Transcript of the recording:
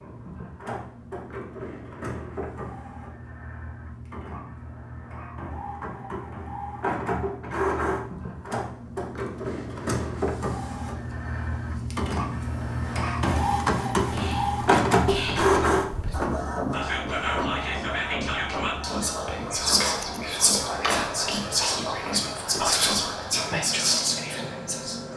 (no speech)